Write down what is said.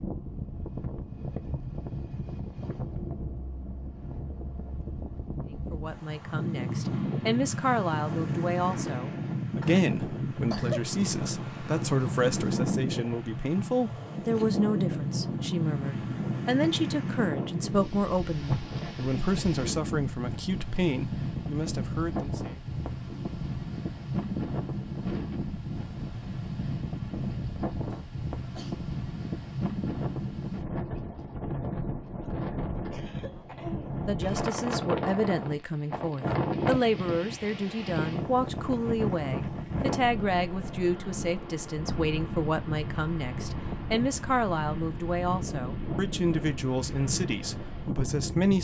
For what might come next, and Miss Carlyle moved away also. Again, when pleasure ceases, that sort of rest or cessation will be painful? There was no difference, she murmured, and then she took courage and spoke more openly. And when persons are suffering from acute pain, you must have heard them say, the justices were evidently coming forth. The labourers, their duty done, walked coolly away. The tagrag withdrew to a safe distance, waiting for what might come next, and Miss Carlyle moved away also. Rich individuals in cities, who possessed many